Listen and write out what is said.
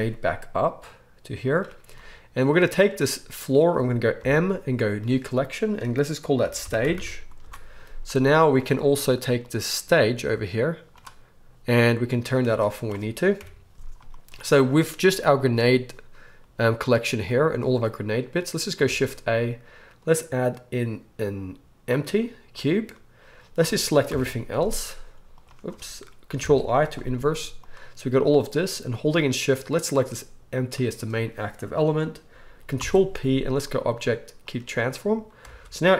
back up to here. And we're going to take this floor, I'm going to go M and go new collection, and let's just call that stage. So now we can also take this stage over here and we can turn that off when we need to. So with just our grenade collection here and all of our grenade bits, let's just go Shift A. Let's add in an empty cube. Let's just select everything else. Oops, Control I to inverse. So we got all of this, and holding in Shift, let's select this empty as the main active element. Control P, and let's go Object, Keep Transform. So now